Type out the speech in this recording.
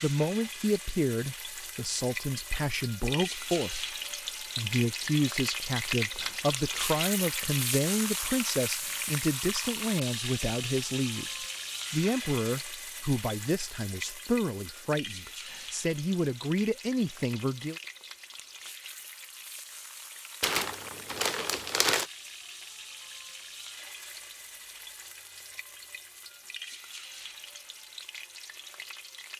The moment he appeared, the Sultan's passion broke forth, and he accused his captive of the crime of conveying the princess into distant lands without his leave. The emperor, who by this time was thoroughly frightened, said he would agree to anything Virgilius.